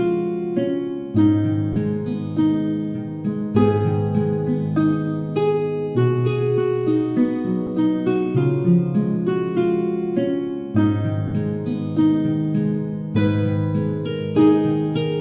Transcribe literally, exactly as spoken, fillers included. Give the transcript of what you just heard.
(no speech)